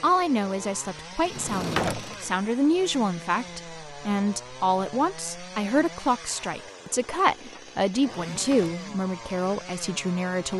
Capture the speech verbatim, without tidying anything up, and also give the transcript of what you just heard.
All I know is I slept quite soundly, sounder than usual in fact, and all at once I heard a clock strike. It's a cut, a deep one too, murmured Carol as he drew nearer to